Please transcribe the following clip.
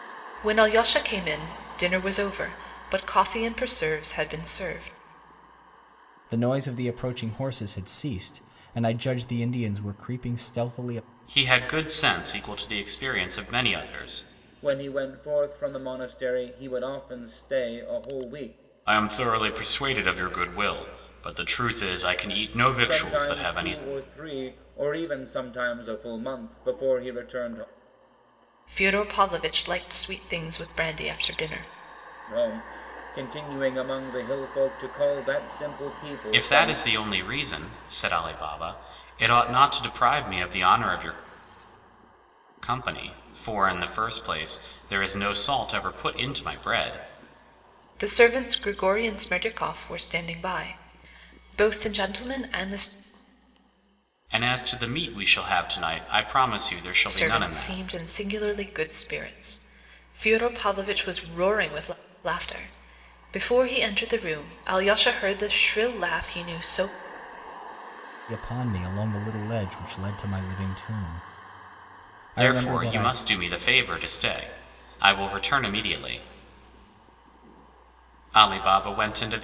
When Alyosha came in, dinner was over, but coffee and preserves had been served. The noise of the approaching horses had ceased, and I judged the Indians were creeping stealthily up. He had good sense equal to the experience of many others. When he went forth from the monastery, he would often stay a whole week. I am thoroughly persuaded of your goodwill, but the truth is I can eat no victuals that have any... 2 or 3, or even sometimes a full month, before he returned home. Fyodor Pavlovitch liked sweet things with brandy after dinner. Home, continuing among the hill folk to call that simple people... If that is the only reason, said Ali Baba, it ought not to deprive me of the honor of your company, for in the first place, there is no salt ever put into my bread. The servants Grigory and Smerdjakov were standing by. Both the gentleman and the... And as to the meat we shall have tonight, I promise you there shall be none in that. Servants seemed in singularly good spirits. Fyodor Pavlovitch was roaring with laughter. Before he entered the room, Alyosha heard the shrill laugh he knew so... upon me along the little ledge which led to my living tomb. Therefore, you must do me the favor to stay. I will return immediately. Ali Baba went into